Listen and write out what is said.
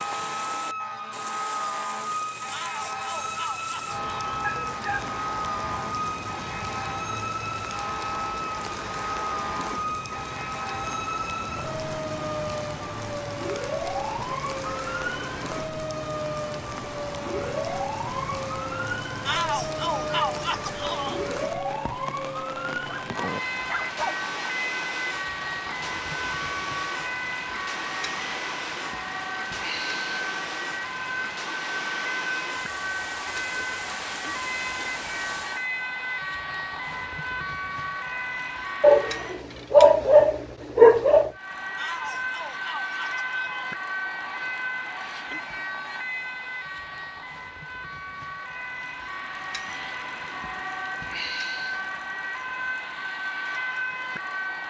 (no speech)